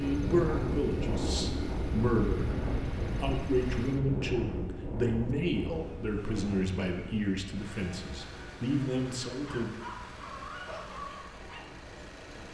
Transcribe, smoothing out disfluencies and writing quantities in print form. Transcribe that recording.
burn villages, murder, outrage women and children. They nail their prisoners by the ears to the fences, leave them so to